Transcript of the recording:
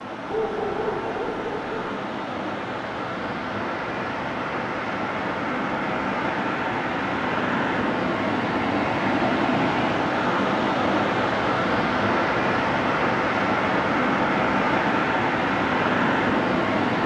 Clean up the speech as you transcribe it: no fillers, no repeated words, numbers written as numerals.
(no speech)